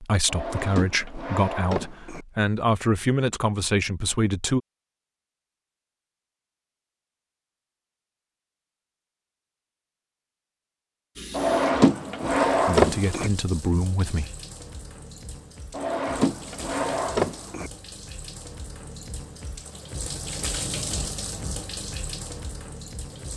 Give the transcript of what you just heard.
I stopped the carriage, got out, and after a few minutes' conversation persuaded two to get into the brougham with me.